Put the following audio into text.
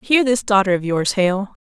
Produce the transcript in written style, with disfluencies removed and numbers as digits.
Hear this, daughter of yours, hail.